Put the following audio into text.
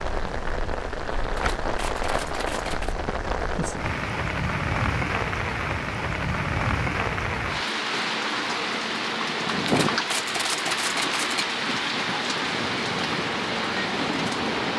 (no speech)